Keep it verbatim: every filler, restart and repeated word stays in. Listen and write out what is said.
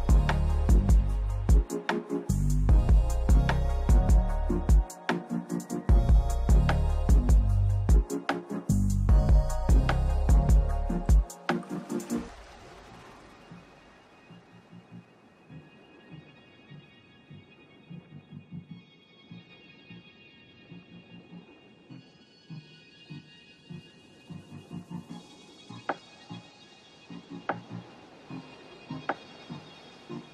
(no speech)